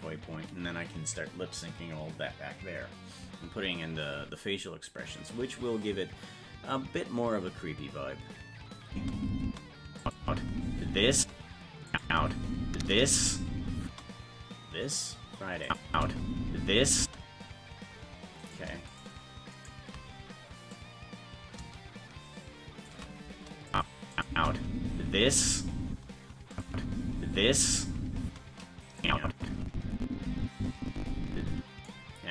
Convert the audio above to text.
halfway point, and then I can start lip syncing all of that back there and putting in the facial expressions, which will give it a bit more of a creepy vibe. Out. This. Out. This. This Friday. Out. This. Okay. Out. This. This. Out.